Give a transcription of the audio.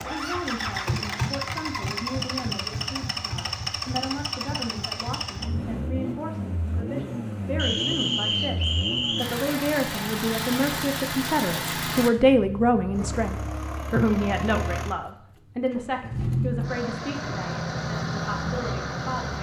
That unless the government at Washington sent reinforcements to the mission very soon by ships, that the Lord Garrison would be at the mercy of the Confederates, who were daily growing in strength, for whom he had no great love, and in the second, he was afraid to speak to them, and the possibility of